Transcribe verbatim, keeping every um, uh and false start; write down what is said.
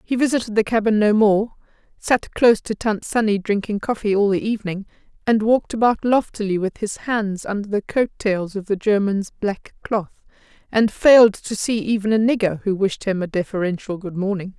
He visited the cabin no more, sat close to Tant Sunny drinking coffee all the evening, and walked about loftily with his hands under the coat-tails of the German's black cloth, and failed to see even a nigger who wished him a deferential good morning.